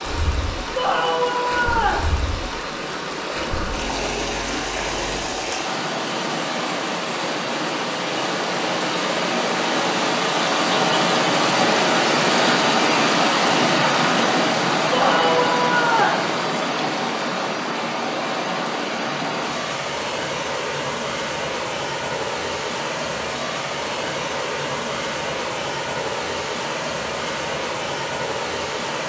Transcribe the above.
(no speech)